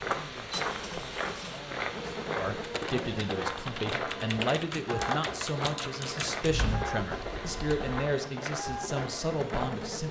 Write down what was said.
Dipped it into his keeping, and lighted it with not so much as a suspicion of tremor. The spirit and theirs existed some subtle bond of